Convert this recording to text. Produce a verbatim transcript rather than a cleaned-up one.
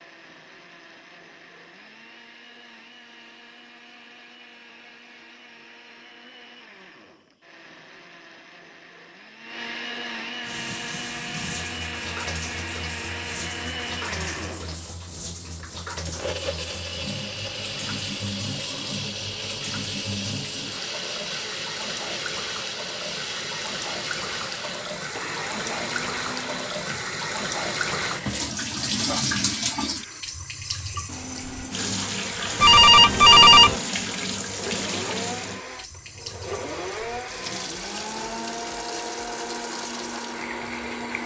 (no speech)